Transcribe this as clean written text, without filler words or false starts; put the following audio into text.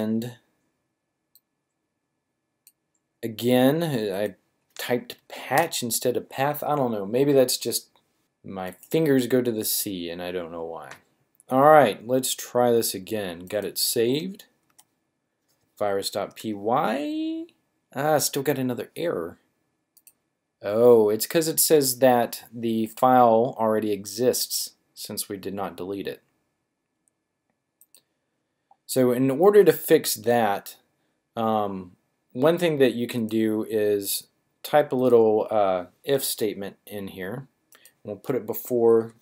And again, I typed patch instead of path. I don't know. Maybe that's just my fingers go to the C and I don't know why. Alright, let's try this again. Got it saved. Virus.py. Still got another error. Oh, it's because it says that the file already exists since we did not delete it. So in order to fix that, one thing that you can do is type a little if statement in here. We'll put it before